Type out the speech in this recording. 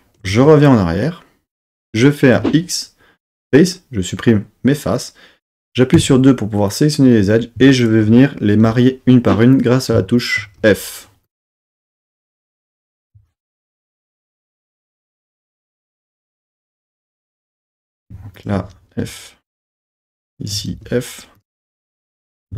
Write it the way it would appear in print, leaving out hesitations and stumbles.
je reviens en arrière, je fais un X, face, je supprime mes faces, j'appuie sur 2 pour pouvoir sélectionner les edges et je vais venir les marier une par une grâce à la touche F. Donc là, F, ici F.